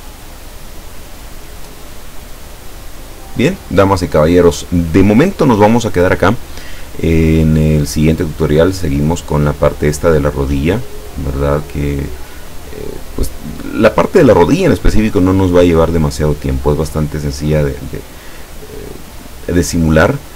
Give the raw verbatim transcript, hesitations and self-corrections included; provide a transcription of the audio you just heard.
Bien, damas y caballeros, de momento nos vamos a quedar acá. En el siguiente tutorial seguimos con la parte esta de la rodilla, verdad que eh, pues la parte de la rodilla en específico no nos va a llevar demasiado tiempo, es bastante sencilla de, de, de simular.